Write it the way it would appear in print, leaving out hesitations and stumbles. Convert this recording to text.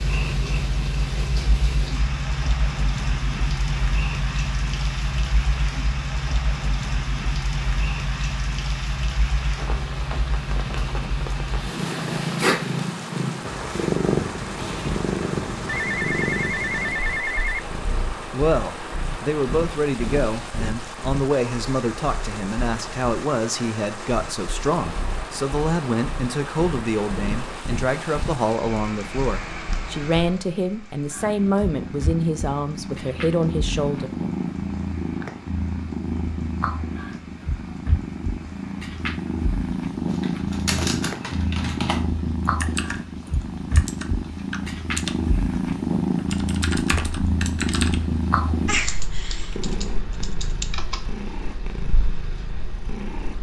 Well, they were both ready to go, and on the way his mother talked to him and asked how it was he had got so strong. So the lad went and took hold of the old dame and dragged her up the hall along the floor. She ran to him, and the same moment was in his arms with her head on his shoulder.